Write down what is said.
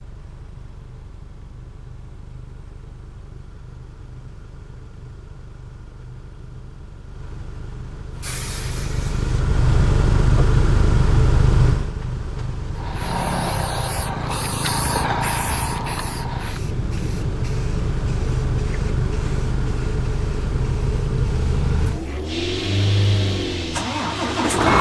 (no speech)